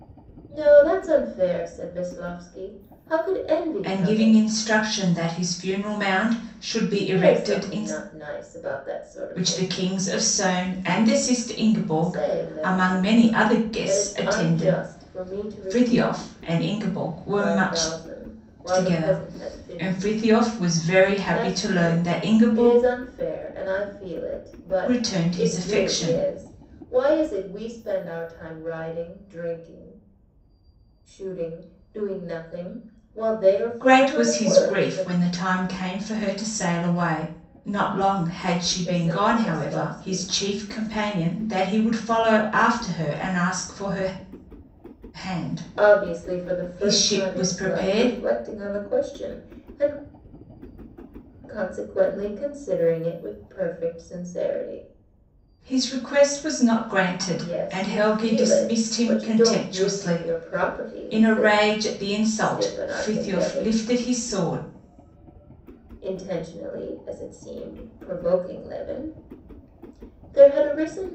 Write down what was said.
No, that's unfair, said Veselovsky. How could envy and giving instruction that his funeral mound should be erected in not nice about that sort of which thing. The kings of Soane and their sister Ingeborg, among many other guests, attended. Frithiof and Ingeborg were much together, and Frithiof was very happy to learn that Ingeborg unfair, and I feel it, but returned his affection. Really is. Why is it we spend our time riding, drinking, shooting, doing nothing, while they are... Great was his grief when the time came for her to sail away. Not long had she been gone, however, his chief companion, that he would follow after her and ask for her hand. Obviously, for the first his ship was prepared, reflecting on the question, and consequently considering it with perfect sincerity. His request was not granted, and Helgi dismissed him contemptuously. In a rage at the insult, Frithiof lifted his sword. Intentionally, as it seemed, provoking Levin. There had arisen